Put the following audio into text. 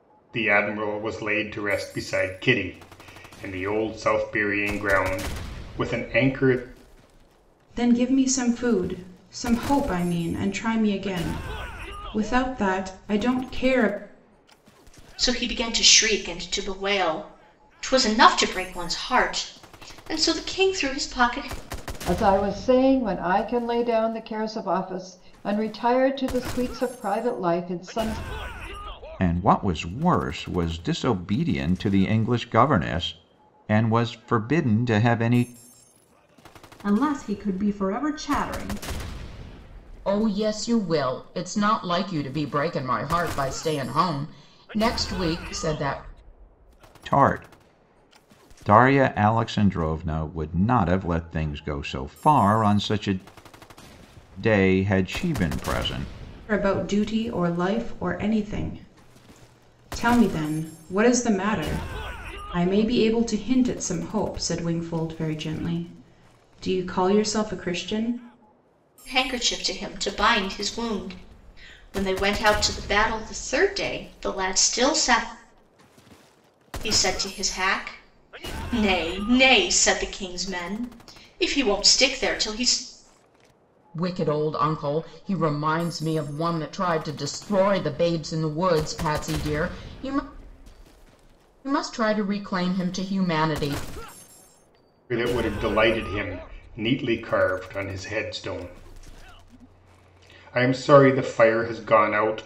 The Admiral was laid to rest beside Kitty in the old South burying ground, with an anchor. Then give me some food, some hope, I mean, and try me again. Without that, I don't care. So he began to shriek and to bewail. 'Twas enough to break one's heart. And so the king threw his pocket. As I was saying, when I can lay down the cares of office and retire to the sweets of private life in some... And what was worse, was disobedient to the English governess, and was forbidden to have any... Unless he could be forever chattering. Oh, yes, you will. It's not like you to be breaking my heart by staying home. Next week, said that... Tart. Darya Alexandrovna would not have let things go so far on such a day had she been present. About duty or life or anything. Tell me then, what is the matter? I may be able to hint at some hope, said Wingfold very gently. Do you call yourself a Christian? Handkerchief to him to bind his wound. When they went out to the battle the third day, the lad still sat. He said to his hack, Nay, nay, said the king's men, if he won't stick there till he's... Wicked old uncle, he reminds me of one that tried to destroy the babes in the woods, Patsy dear. You must try to reclaim him to humanity. It would have delighted him, neatly carved on his headstone. I am sorry the fire has gone out.